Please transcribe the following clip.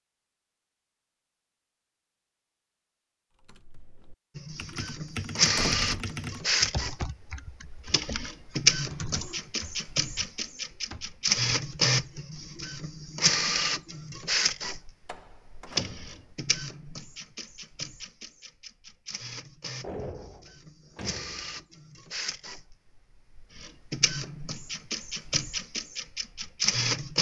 (no speech)